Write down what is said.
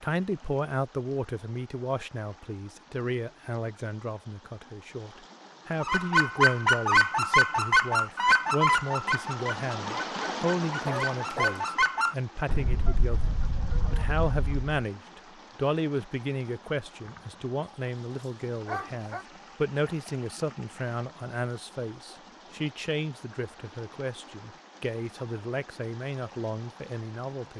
Kindly pour out the water for me to wash now, please. Daria Alexandrovna cut her short. How pretty you've grown, Dolly, he said to his wife, once more kissing her hand, holding it in one of his, and patting it with the other. But how have you managed? Dolly was beginning a question as to what name the little girl would have, but noticing a sudden frown on Anna's face, she changed the drift of her question, gazed so that Alexei may not long for any novelty.